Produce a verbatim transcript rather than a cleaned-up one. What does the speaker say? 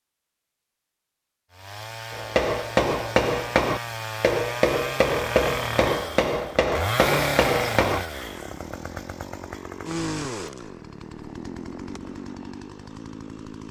(no speech)